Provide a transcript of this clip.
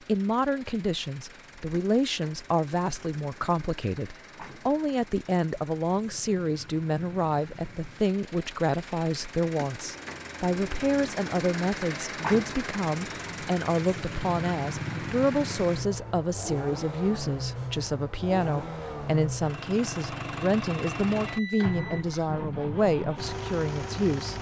In modern conditions, the relations are vastly more complicated. Only at the end of a long series do men arrive at the thing which gratifies their wants. By repairs and other methods, goods become, and are looked upon as, durable sources of a series of uses, just as a piano, and in some cases renting is the more convenient and desirable way of securing its use.